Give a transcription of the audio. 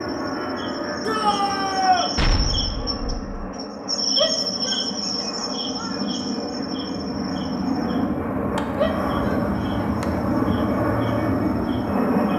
(no speech)